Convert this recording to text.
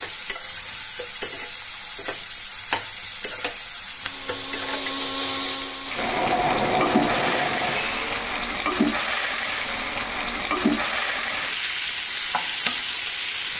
(no speech)